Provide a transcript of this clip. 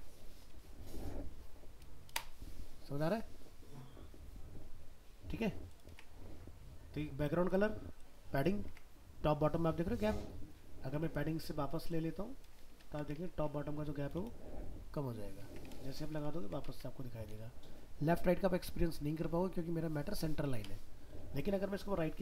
समझ आ रहा है? ठीक है, तो background colour, padding, top bottom में आप देख रहे हो गैप। अगर मैं पैडिंग से वापस ले लेता हूँ तो आप देखिए टॉप बॉटम का जो गैप है वो कम हो जाएगा। जैसे आप लगा दोगे वापस से आपको दिखाई देगा। लेफ्ट राइट का आप एक्सपीरियंस नहीं कर पाओगे क्योंकि मेरा मैटर सेंटर लाइन है। लेकिन अगर मैं इसको राइट